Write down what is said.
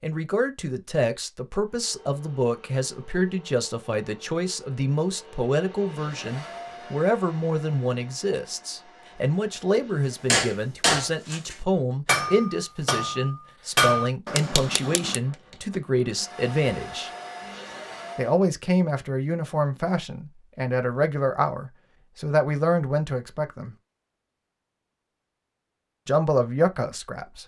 In regard to the text, the purpose of the book has appeared to justify the choice of the most poetical version wherever more than one exists, and much labor has been given to present each poem in disposition, spelling, and punctuation to the greatest advantage. They always came after a uniform fashion and at a regular hour, so that we learned when to expect them. Jumble of yucca scraps,